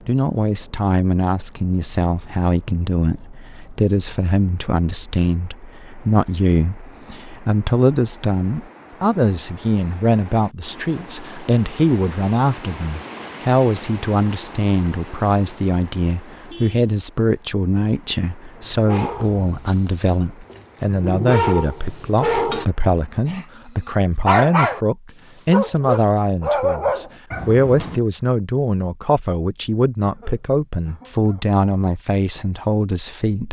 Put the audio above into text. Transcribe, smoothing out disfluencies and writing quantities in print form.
Do not waste time in asking yourself how he can do it. That is for him to understand, not you. Until it is done, others again ran about the streets, and he would run after them. How was he to understand or prize the idea, who had his spiritual nature so all undeveloped? And another he had a picklock, a pelican, a crampiron, a crook, and some other iron tools, wherewith there was no door nor coffer which he would not pick open, fall down on my face, and hold his feet.